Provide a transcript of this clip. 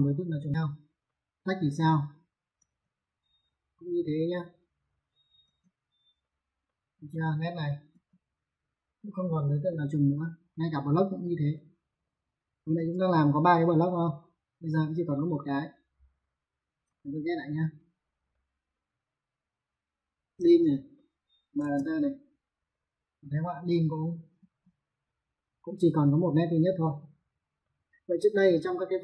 đối tượng là chỗ nào, tách thì sao cũng như thế nhá. Được chưa? Nét này cũng không còn đối tượng nào trùng nữa, ngay cả block cũng như thế. Hôm nay chúng ta làm có 3 cái block không? Bây giờ chỉ còn có một cái. Tôi ghét lại nhá. Dim này, magenta này. Thấy họa dim cũng chỉ còn có một nét duy nhất thôi. Vậy trước đây trong các cái